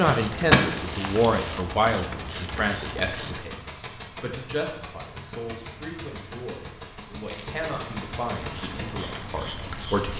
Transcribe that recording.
do not intend this as a warrant for wildness and frantic escapades, but to justify the soul's frequent joy in what cannot be defined to the intellect part, or to